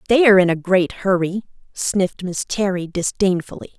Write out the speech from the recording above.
"They are in a great hurry," sniffed Miss Terry disdainfully.